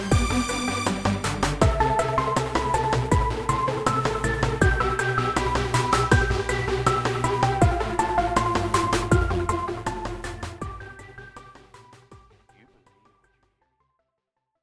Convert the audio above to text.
(no speech)